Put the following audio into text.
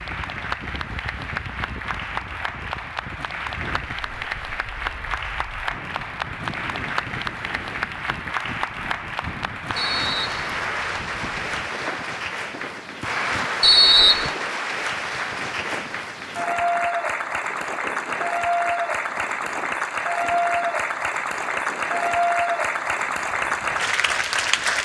(no speech)